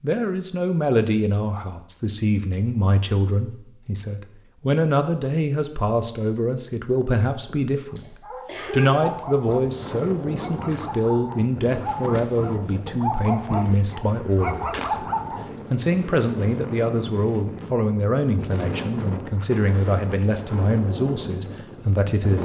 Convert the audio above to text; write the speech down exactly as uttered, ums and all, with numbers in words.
"There is no melody in our hearts this evening, my children," he said. "When another day has passed over us, it will perhaps be different. Tonight the voice so recently stilled in death forever would be too painfully missed by all of us." And seeing presently that the others were all following their own inclinations, and considering that I had been left to my own resources, and that it is